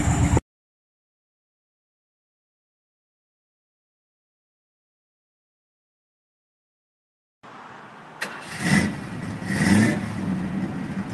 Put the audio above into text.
(no speech)